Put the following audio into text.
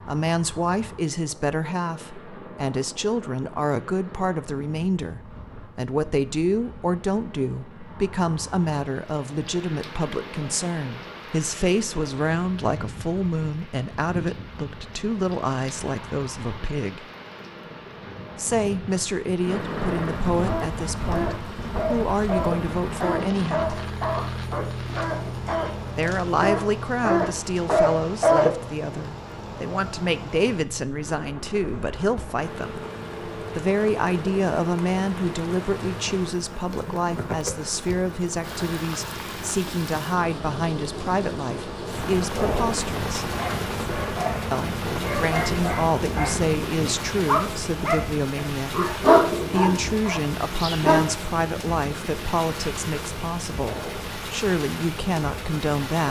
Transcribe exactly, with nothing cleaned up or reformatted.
A man's wife is his better half, and his children are a good part of the remainder, and what they do or don't do becomes a matter of legitimate public concern. His face was round like a full moon, and out of it looked two little eyes like those of a pig. "Say, Mister Idiot," put in the poet at this point, "who are you going to vote for anyhow?" "They're a lively crowd, the Steele fellows," laughed the other. "They want to make Davidson resign too, but he'll fight them." The very idea of a man who deliberately chooses public life as the sphere of his activities, seeking to hide behind his private life, is preposterous. "Well, granting all that you say is true," said the bibliomaniac, "the intrusion upon a man's private life that politics makes possible, surely you cannot condone that."